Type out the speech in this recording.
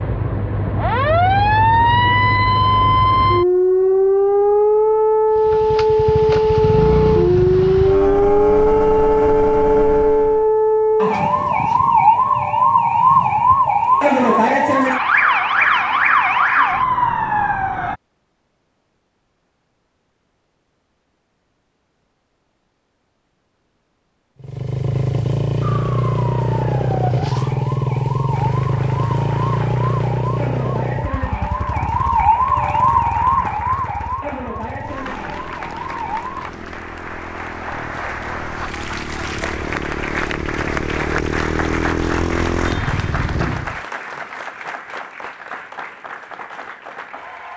(no speech)